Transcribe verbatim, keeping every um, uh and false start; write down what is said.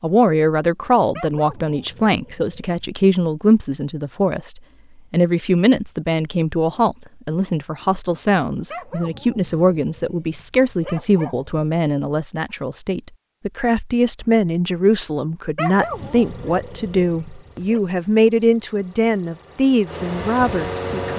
A warrior rather crawled than walked on each flank so as to catch occasional glimpses into the forest, and every few minutes the band came to a halt and listened for hostile sounds with an acuteness of organs that would be scarcely conceivable to a man in a less natural state. The craftiest men in Jerusalem could not think what to do. "You have made it into a den of thieves and robbers," he